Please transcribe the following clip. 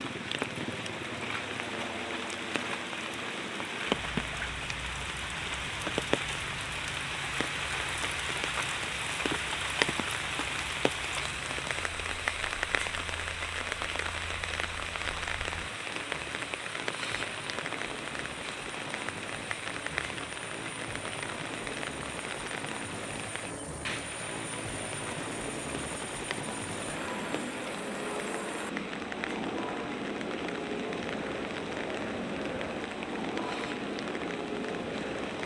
(no speech)